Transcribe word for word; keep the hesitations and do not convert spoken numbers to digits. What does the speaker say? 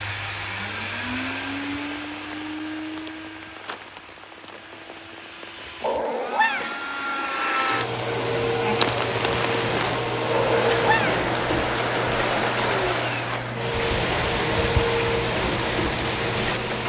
(no speech)